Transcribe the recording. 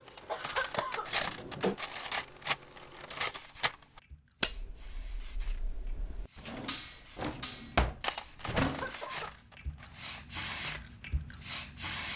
(no speech)